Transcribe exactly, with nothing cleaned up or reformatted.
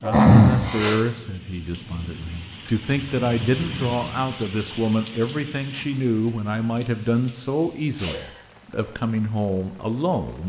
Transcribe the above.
"Ah, sir," said he, despondently, "to think that I didn't draw out of this woman everything she knew, when I might have done so easily. Of coming home alone!